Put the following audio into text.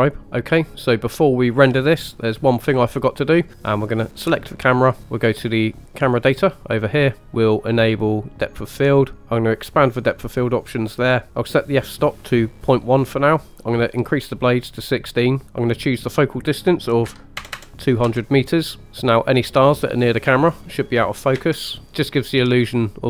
Okay, so before we render this, there's one thing I forgot to do, and we're going to select the camera. We'll go to the camera data over here. We'll enable depth of field. I'm going to expand the depth of field options there. I'll set the f-stop to 0.1 for now. I'm going to increase the blades to 16. I'm going to choose the focal distance of 200 meters. So now any stars that are near the camera should be out of focus. Just gives the illusion of